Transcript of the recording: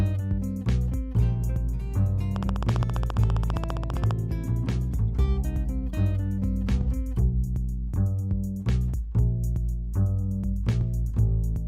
(no speech)